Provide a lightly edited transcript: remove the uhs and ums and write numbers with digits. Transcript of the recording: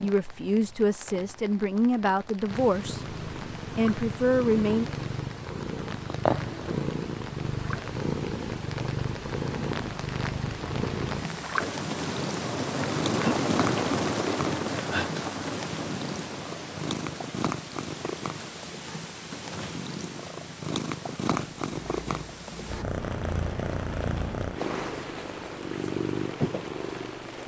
You refuse to assist in bringing about the divorce and prefer remain.